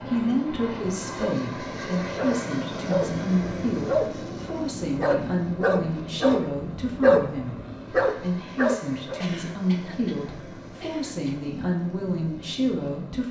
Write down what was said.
He then took his spade and hastened to his own field, forcing the unwilling Shiro to follow him, and hastened to his own field, forcing the unwilling Shiro to